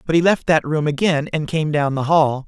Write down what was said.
but he left that room again and came down the hall.